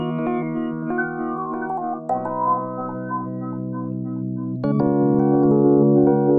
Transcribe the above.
(no speech)